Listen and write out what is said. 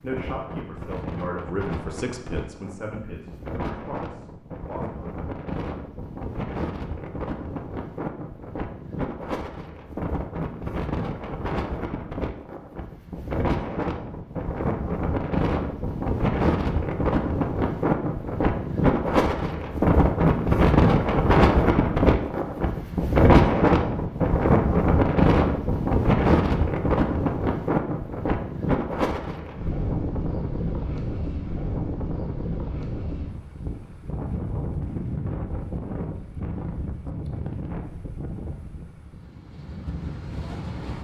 No shopkeeper felt a yard of ribbon for 6 pence when 7 pence was worth twice.